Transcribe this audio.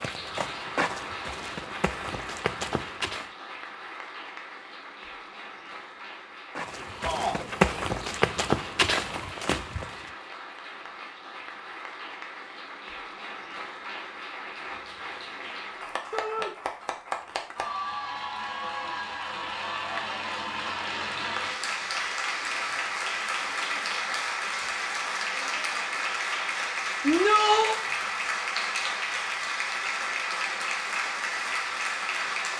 No!